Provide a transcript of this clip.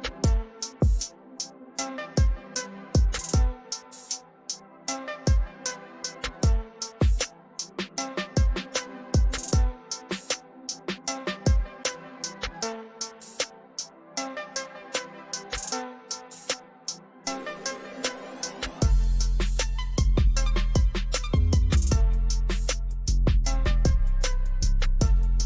(no speech)